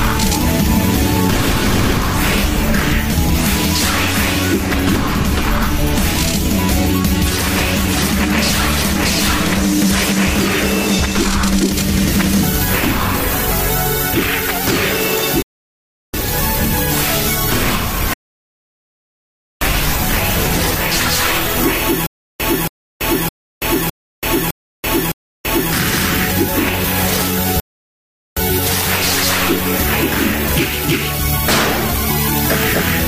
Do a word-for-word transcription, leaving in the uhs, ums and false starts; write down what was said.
(no speech)